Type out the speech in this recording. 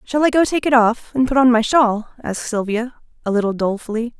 "Shall I go take it off and put on my shawl?" asked Sylvia, a little dolefully.